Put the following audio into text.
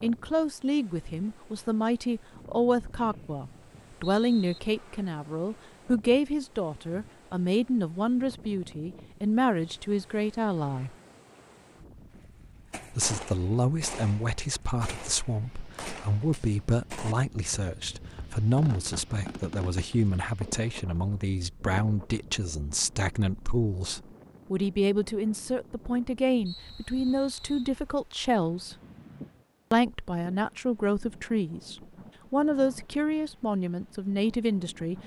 In close league with him was the mighty Owath Cogwa, dwelling near Cape Canaveral, who gave his daughter, a maiden of wondrous beauty, in marriage to his great ally. This is the lowest and wettest part of the swamp, and would be but lightly searched, for none would suspect that there was a human habitation among these brown ditches and stagnant pools. Would he be able to insert the point again between those two difficult shelves, flanked by a natural growth of trees, one of those curious monuments of native industry